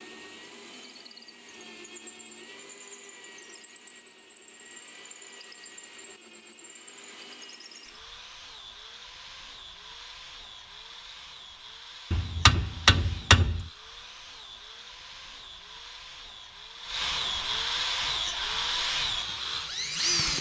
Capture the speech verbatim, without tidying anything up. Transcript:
(no speech)